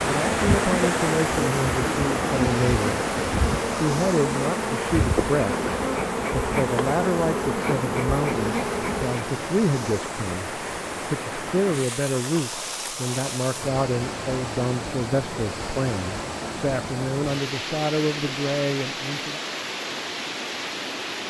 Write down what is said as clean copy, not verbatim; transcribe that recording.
Lacking upon information he had received from the neighbor, he headed not to shoot at Brett, but for the ladder-like descent of the mountains down which we had just come, which is clearly a better route than that marked out in old Don Sylvester's plan. This afternoon, under the shadow of the gray and ancient